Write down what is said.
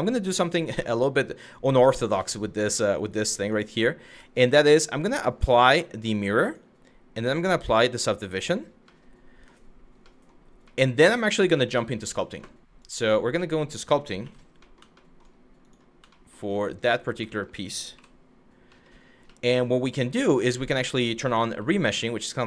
I'm going to do something a little bit unorthodox with this thing right here. And that is, I'm going to apply the mirror. And then I'm going to apply the subdivision. And then I'm actually going to jump into sculpting. So we're going to go into sculpting for that particular piece. And what we can do is we can actually turn on remeshing, which is kind of